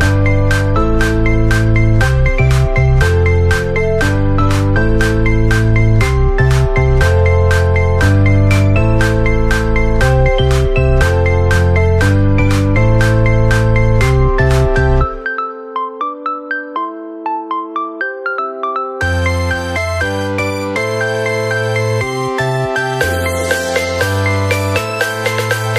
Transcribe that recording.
(no speech)